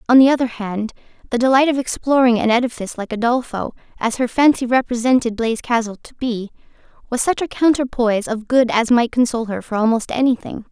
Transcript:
On the other hand, the delight of exploring an edifice like Udolpho, as her fancy represented Blaize Castle to be, was such a counterpoise of good as might console her for almost anything.